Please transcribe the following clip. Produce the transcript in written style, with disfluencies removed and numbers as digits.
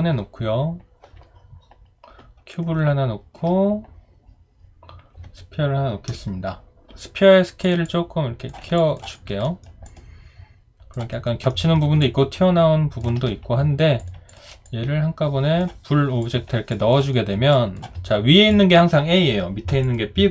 하나 놓고요. 큐브를 하나 놓고 스피어를 하나 놓겠습니다. 스피어의 스케일을 조금 이렇게 키워줄게요. 그렇게 약간 겹치는 부분도 있고 튀어나온 부분도 있고 한데, 얘를 한꺼번에 불 오브젝트 이렇게 넣어주게 되면, 자, 위에 있는 게 항상 A예요. 밑에 있는 게 B